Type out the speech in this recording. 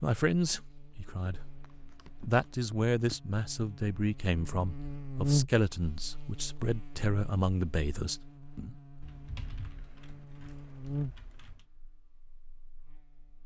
"My friends," he cried, "that is where this mass of debris came from, of skeletons which spread terror among the bathers."